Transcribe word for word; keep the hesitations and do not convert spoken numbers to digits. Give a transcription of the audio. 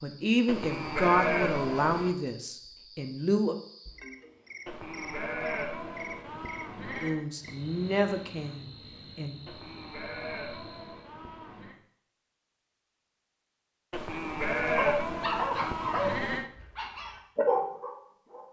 But even if God would allow me this, in lieu of rooms never came in.